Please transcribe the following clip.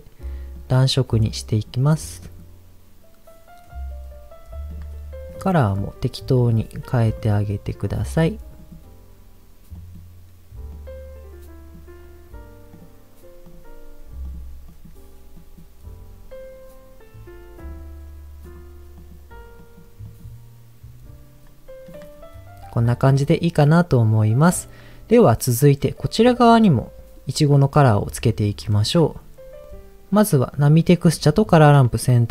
暖色にしていきます。カラーも適当に変えてあげてください。こんな感じでいいかなと思います。では続いてこちら側にもイチゴのカラーをつけていきましょう。まずは波テクスチャとカラーランプ選